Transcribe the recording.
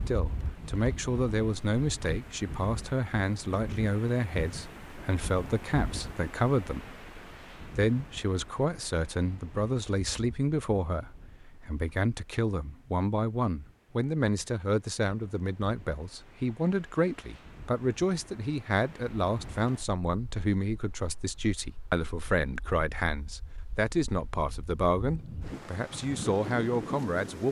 Still, to make sure that there was no mistake, she passed her hands lightly over their heads and felt the caps that covered them. Then she was quite certain the brothers lay sleeping before her, and began to kill them one by one. When the minister heard the sound of the midnight bells, he wondered greatly, but rejoiced that he had at last found someone to whom he could trust this duty. "My little friend," cried Hans, "that is not part of the bargain. Perhaps you saw how your comrades walked